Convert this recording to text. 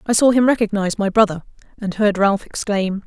I saw him recognise my brother, and heard Ralph exclaim,